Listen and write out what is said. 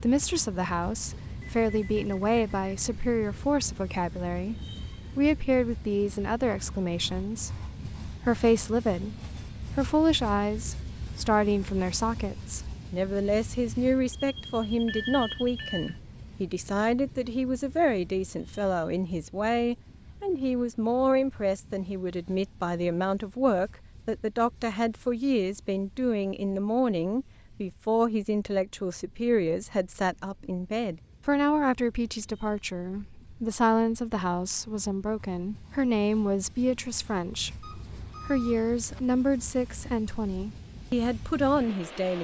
The mistress of the house, fairly beaten away by superior force of vocabulary, reappeared with these and other exclamations, her face livid, her foolish eyes starting from their sockets. Nevertheless, his new respect for him did not weaken. He decided that he was a very decent fellow in his way, and he was more impressed than he would admit by the amount of work that the doctor had for years been doing in the morning before his intellectual superiors had sat up in bed. For an hour after Peachy's departure the silence of the house was unbroken. Her name was Beatrice French. Her years numbered 26 and 20. He had put on his daily